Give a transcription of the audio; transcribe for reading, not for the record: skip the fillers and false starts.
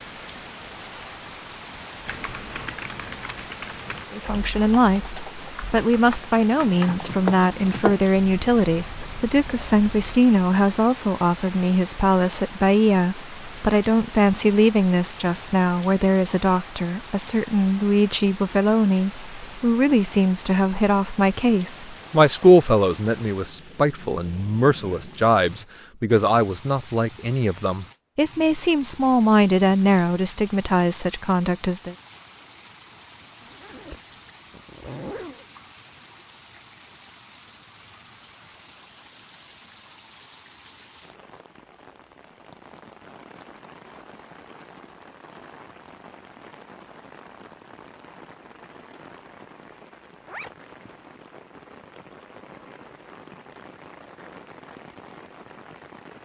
function in life. But we must by no means from that infer their inutility. The Duke of San Cristino has also offered me his palace at Baia, but I don't fancy leaving this just now, where there is a doctor, a certain Luigi Bufaloni, who really seems to have hit off my case. My schoolfellows met me with spiteful and merciless jibes, because I was not like any of them. It may seem small-minded and narrow to stigmatize such conduct as this.